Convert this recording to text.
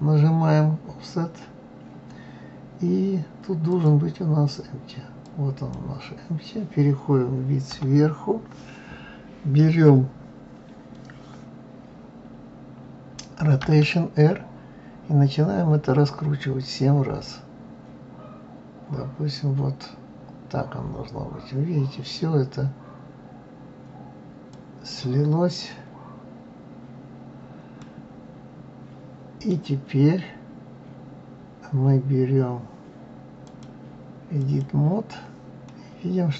Нажимаем Offset. И тут должен быть у нас Empty. Вот он наш Empty. Переходим в вид сверху. Берем Rotation R и начинаем это раскручивать 7 раз. Допустим, вот так он должно быть. Вы видите, все это слилось. И теперь мы берем Edit Mode и видим, что